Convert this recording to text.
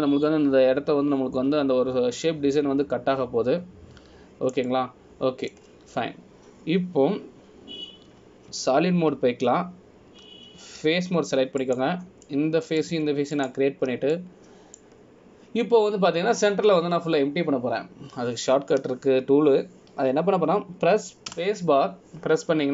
நம்மளுக்கு வந்து இந்த இடத்த வந்து நம்மளுக்கு வந்து அந்த ஒரு ஷேப் டிசைன் வந்து கட் ஆக போகுது. ஓகேங்களா? Okay fine. இப்போ சாலிட் மோட் போய்க்கலாம். ஃபேஸ் மோட் செலக்ட் பண்ணிக்கோங்க. இந்த ஃபேஸையும் நான் க்ரியேட் பண்ணிவிட்டு இப்போ வந்து பார்த்தீங்கன்னா சென்டரில் வந்து நான் ஃபுல்லாக எம்டி பண்ண போகிறேன். அதுக்கு ஷார்ட்கட் இருக்குது, டூலு. அது என்ன பண்ண போனால் ப்ரெஸ் ஸ்பேஸ் பார் ப்ரெஸ் பண்ணிங்கன்னா